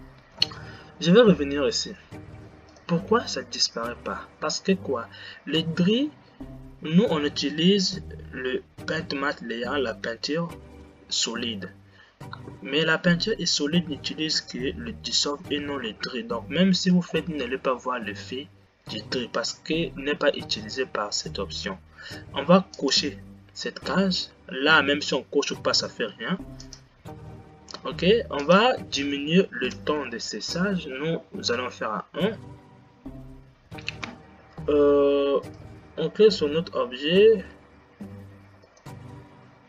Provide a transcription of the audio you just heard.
Je vais revenir ici. Pourquoi ça ne disparaît pas? Parce que quoi? Le gris, nous on utilise le paint matte layer, la peinture solide. Mais la peinture est solide n'utilise que le dissolve et non le gris. Donc même si vous faites, vous n'allez pas voir l'effet du gris parce qu'il n'est pas utilisé par cette option. On va cocher cette case. Là, même si on coche ou pas, ça fait rien. Ok, on va diminuer le temps de séchage. Nous allons faire à 1. On clique sur notre objet.